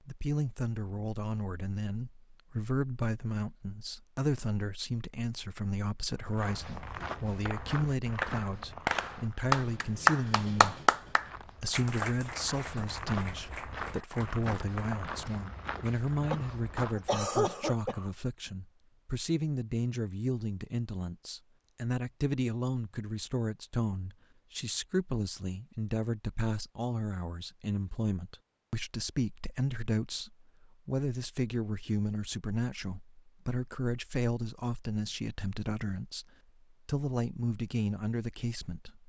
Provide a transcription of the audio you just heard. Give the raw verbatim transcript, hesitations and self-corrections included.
The pealing thunder rolled onward, and then, reverbed by the mountains, other thunder seemed to answer from the opposite horizon, while the accumulating clouds, entirely concealing the moon, assumed a red, sulphurous tinge that foretold a violent storm. When her mind had recovered from the first shock of affliction, perceiving the danger of yielding to indolence, and that activity alone could restore its tone, she scrupulously endeavored to pass all her hours in employment. She wished to speak, to end her doubts whether this figure were human or supernatural, but her courage failed as often as she attempted utterance, till the light moved again under the casement,